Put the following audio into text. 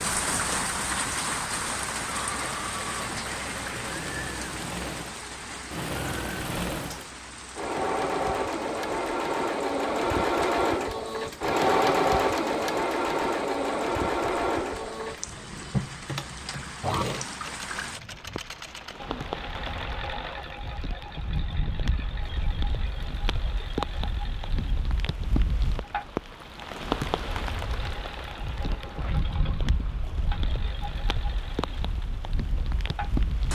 (no speech)